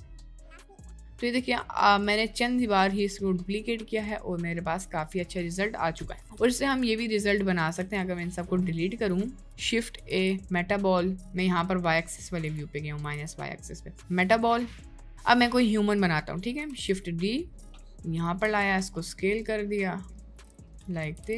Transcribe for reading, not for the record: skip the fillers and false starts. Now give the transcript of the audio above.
तो ये देखिए मैंने चंद बार ही इसको डुप्लीकेट किया है और मेरे पास काफ़ी अच्छा रिजल्ट आ चुका है। और इससे हम ये भी रिजल्ट बना सकते हैं। अगर मैं इन सबको डिलीट करूँ, शिफ्ट ए, मेटाबॉल, मैं यहाँ पर वाई एक्सिस वाले व्यू पे गया हूँ, माइनस वाई एक्सिस पे मेटाबॉल। अब मैं कोई ह्यूमन बनाता हूँ, ठीक है, शिफ्ट डी, यहाँ पर लाया, इसको स्केल कर दिया लाइक दिस।